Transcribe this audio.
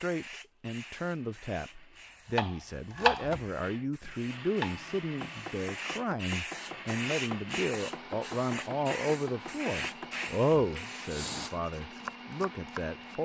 straight and turn the tap. Then he said, "Whatever are you three doing, sitting there crying and letting the beer run all over the floor?" "Oh," says the father, "look at that